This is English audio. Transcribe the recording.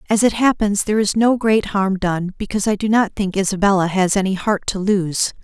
As it happens, there is no great harm done, because I do not think Isabella has any heart to lose.